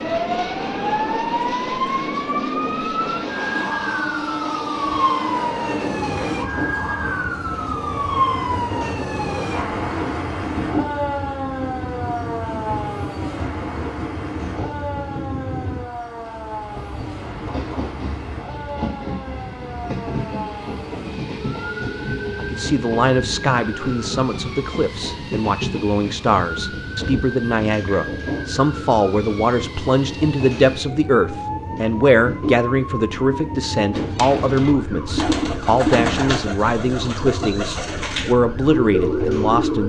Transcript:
See the line of sky between the summits of the cliffs and watch the glowing stars, steeper than Niagara. Some fall where the waters plunged into the depths of the earth, and where, gathering for the terrific descent, all other movements, all dashings and writhings and twistings, were obliterated and lost in